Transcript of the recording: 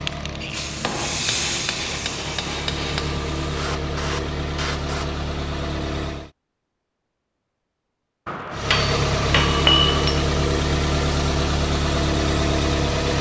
(no speech)